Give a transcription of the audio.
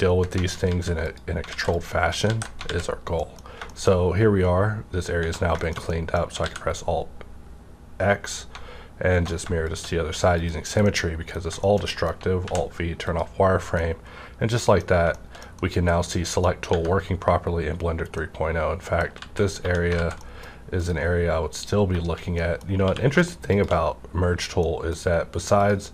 deal with these things in a controlled fashion is our goal. So here we are. This area has now been cleaned up, so I can press Alt-X and just mirror this to the other side using symmetry, because it's all destructive. Alt-V, turn off wireframe, and just like that, we can now see Select Tool working properly in Blender 3.0. In fact, this area is an area I would still be looking at. You know, an interesting thing about Merge Tool is that besides